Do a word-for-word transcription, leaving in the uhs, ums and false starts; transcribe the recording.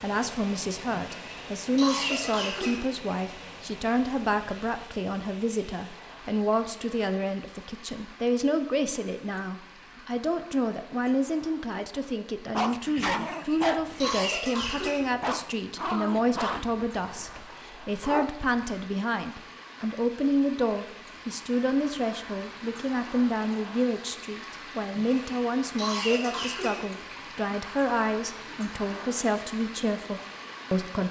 And as for Missus Hurt, as soon as she saw the keeper's wife, she turned her back abruptly on her visitor and walked to the other end of the kitchen. "There is no grace in it now. I don't know that one isn't inclined to think it an intrusion." Two little figures came puttering up the street in the moist October dusk. A third panted behind, and opening the door, he stood on the threshold looking up and down the village street, while Minta once more gave up the struggle, dried her eyes, and told herself to be cheerful. Most